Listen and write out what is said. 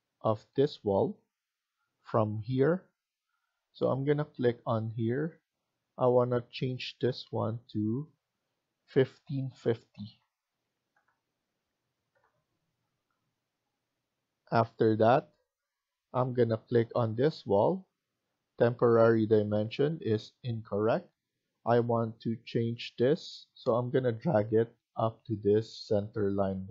of this wall from here. So I'm gonna click on here. I wanna change this one to 1550. After that, I'm gonna click on this wall. Temporary dimension is incorrect. I want to change this, so I'm gonna drag it up to this center line